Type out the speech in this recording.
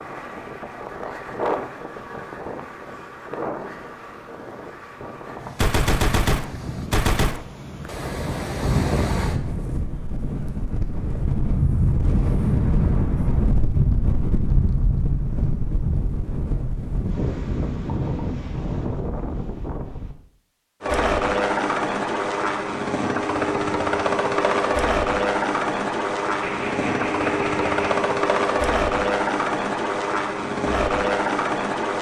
(no speech)